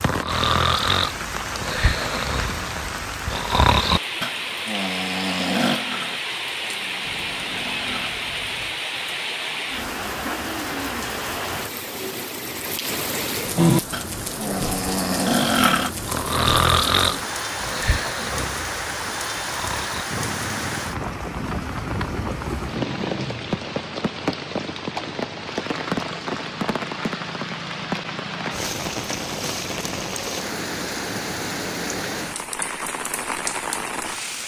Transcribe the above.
(no speech)